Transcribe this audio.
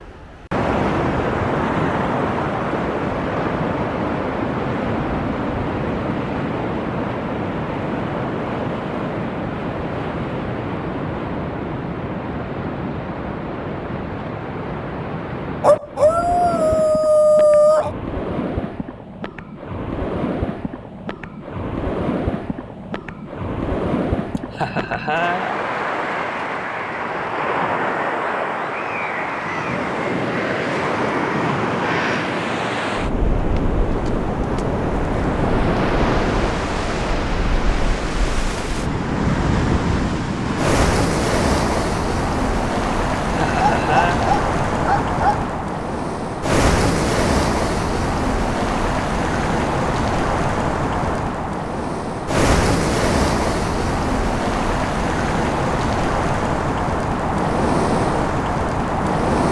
(no speech)